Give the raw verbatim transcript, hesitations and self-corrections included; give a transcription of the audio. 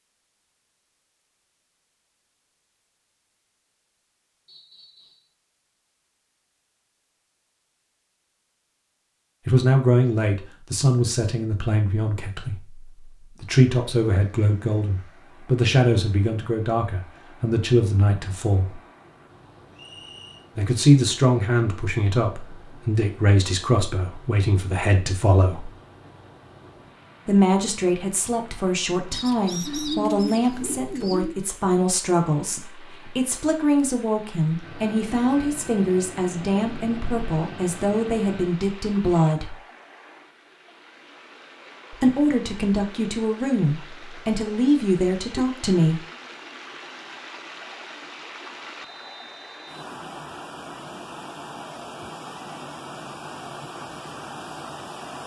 It was now growing late. The sun was setting in the plain beyond Ketley. The treetops overhead glowed golden, but the shadows had begun to grow darker and the chill of the night to fall. They could see the strong hand pushing it up, and Dick raised his crossbow, waiting for the head to follow. The magistrate had slept for a short time, while the lamp set forth its final struggles. Its flickerings awoke him, and he found his fingers as damp and purple as though they had been dipped in blood. An order to conduct you to a room, and to leave you there to talk to me.